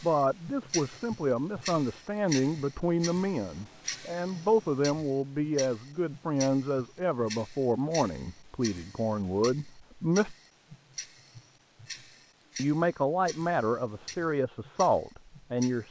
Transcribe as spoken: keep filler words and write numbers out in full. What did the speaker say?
but this was simply a misunderstanding between the men, and both of them will be as good friends as ever before morning, pleaded Cornwood. Mister You make a light matter of a serious assault, and you're